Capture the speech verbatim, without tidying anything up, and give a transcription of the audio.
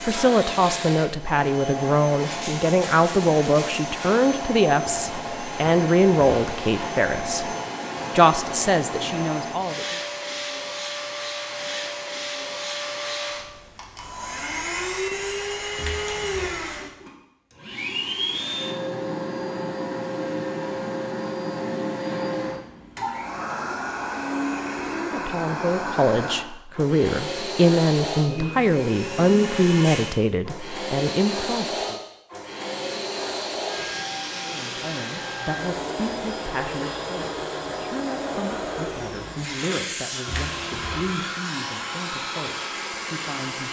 Priscilla tossed the note to Patty with a groan, and getting out the roll book, she turned to the F's and re-enrolled Kate Ferris. Jost says that she knows all of it. Upon her college career in an entirely unpremeditated and impromptu that will speak his passionate soul, to turn up from the typewriter whose lyrics that will rush the blue seas and pointed hope, he finds